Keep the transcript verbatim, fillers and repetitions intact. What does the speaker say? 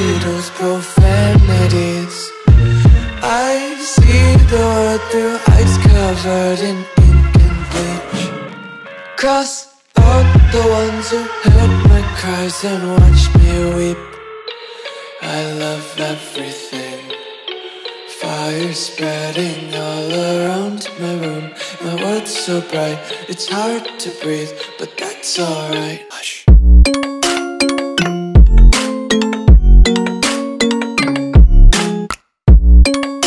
those profanities. I see the world through ice covered in ink and bleach. Cross out the ones who heard my cries and watched me weep. I love everything. Fire spreading all around my room. My world's so bright, it's hard to breathe, but that's alright. Hush.